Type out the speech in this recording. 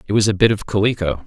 It was a bit of Coleco.